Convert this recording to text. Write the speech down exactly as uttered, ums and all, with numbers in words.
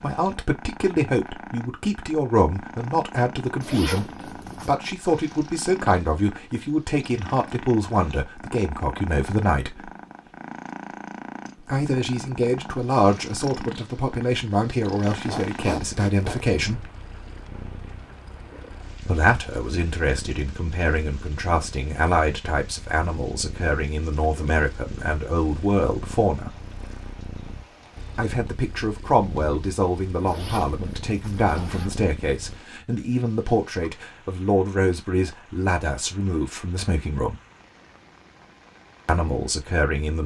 My aunt particularly hoped you would keep to your room and not add to the confusion, but she thought it would be so kind of you if you would take in Hartlepool's Wonder, the gamecock, you know, for the night. Either she's engaged to a large assortment of the population round here, or else she's very careless at identification." The latter was interested in comparing and contrasting allied types of animals occurring in the North American and Old World fauna. "I've had the picture of Cromwell dissolving the Long Parliament taken down from the staircase, and even the portrait of Lord Rosebery's Ladas removed from the smoking room." Animals occurring in the